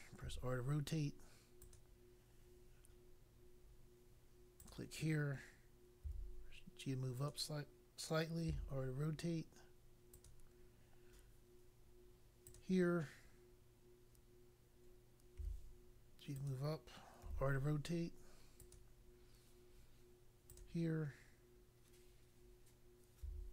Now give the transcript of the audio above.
Press R to rotate. Click here. G to move up slightly, R to rotate. Here. G to move up, R to rotate. Here.